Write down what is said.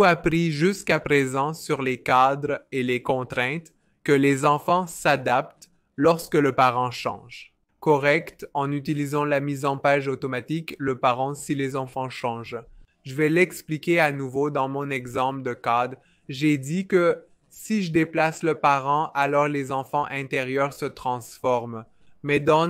appris jusqu'à présent sur les cadres et les contraintes que les enfants s'adaptent lorsque le parent change. Correct en utilisant la mise en page automatique le parent si les enfants changent. Je vais l'expliquer à nouveau dans mon exemple de cadre. J'ai dit que si je déplace le parent, alors les enfants intérieurs se transforment. Mais dans